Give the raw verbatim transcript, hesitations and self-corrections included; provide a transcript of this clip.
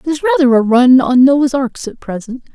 There's rather a run on Noah's Arks at present.